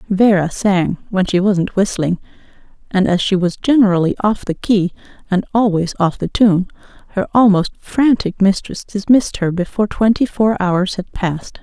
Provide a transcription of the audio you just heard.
Vera sang when she wasn't whistling, and as she was generally off the key and always off the tune, her almost frantic mistress dismissed her before 24 hours had passed.